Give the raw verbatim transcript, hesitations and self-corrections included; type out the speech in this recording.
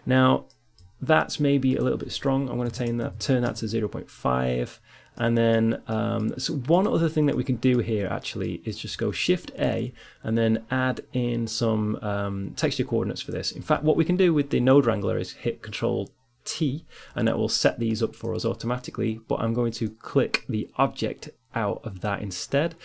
Now that's maybe a little bit strong. I'm going to turn that, turn that to zero point five. And then um, so one other thing that we can do here actually is just go Shift A and then add in some um, texture coordinates for this. In fact, what we can do with the Node Wrangler is hit Control T and that will set these up for us automatically, but I'm going to click the object out of that instead.